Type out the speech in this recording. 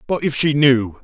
But if she knew?